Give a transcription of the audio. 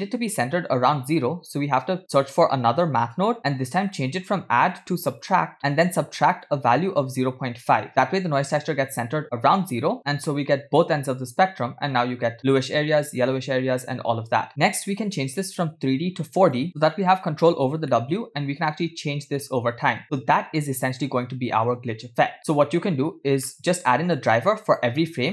to be centered around 0, so we have to search for another math node and this time change it from add to subtract and then subtract a value of 0.5. That way the noise texture gets centered around 0, and so we get both ends of the spectrum, and now you get bluish areas, yellowish areas, and all of that. Next, we can change this from 3D to 4D so that we have control over the W and we can actually change this over time. So that is essentially going to be our glitch effect. So what you can do is just add in a driver for every frame